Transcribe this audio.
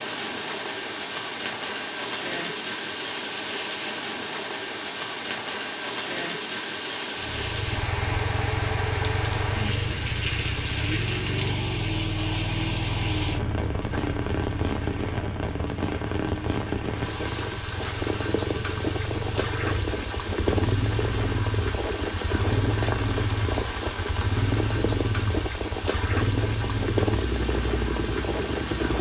Yeah. Yeah.